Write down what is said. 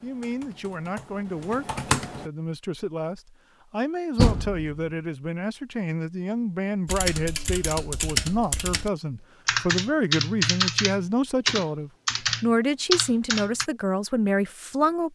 You mean that you are not going to work? Said the mistress at last. I may as well tell you that it has been ascertained that the young man Bride had stayed out with was not her cousin, for the very good reason that she has no such relative. Nor did she seem to notice the girls when Mary flung open